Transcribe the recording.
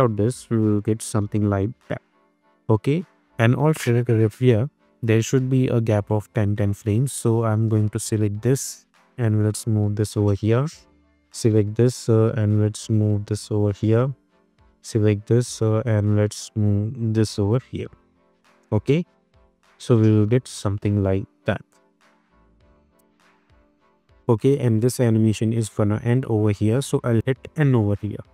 out this, we will get something like that. Okay, and also here there should be a gap of 10 frames. So I'm going to select this and let's move this over here. Select this and let's move this over here. Select this and let's move this over here. Okay, so we will get something like that. Okay, and this animation is gonna end over here, so I'll hit N over here.